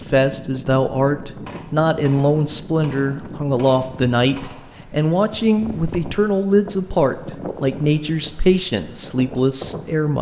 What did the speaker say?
fast as thou art, not in lone splendor hung aloft the night, and watching with eternal lids apart, like nature's patient, sleepless air